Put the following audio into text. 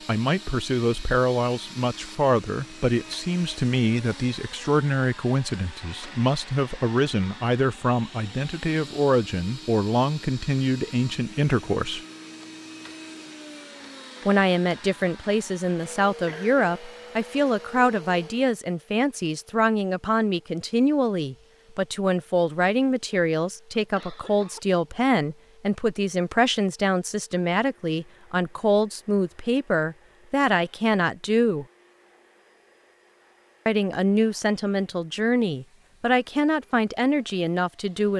I might pursue those parallels much farther, but it seems to me that these extraordinary coincidences must have arisen either from identity of origin or long-continued ancient intercourse. When I am at different places in the south of Europe, I feel a crowd of ideas and fancies thronging upon me continually, but to unfold writing materials, take up a cold steel pen, and put these impressions down systematically on cold, smooth paper, that I cannot do. Writing a new sentimental journey, but I cannot find energy enough to do it